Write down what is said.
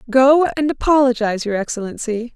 Go and apologize, Your Excellency.